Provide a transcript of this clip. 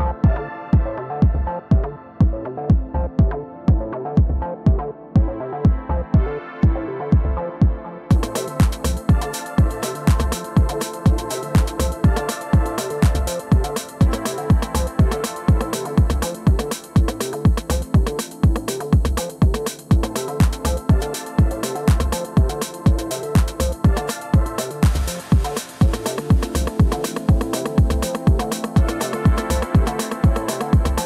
(no speech)